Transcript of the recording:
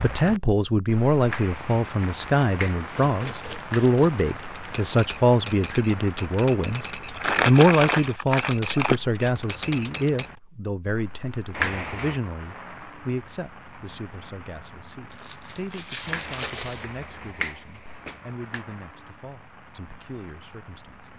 But tadpoles would be more likely to fall from the sky than would frogs, little or big, if such falls be attributed to whirlwinds, and more likely to fall from the Super Sargasso Sea if, though very tentatively and provisionally, we accept the Super Sargasso Sea. Say that the smoke occupied the next gradation and would be the next to fall, some peculiar circumstances.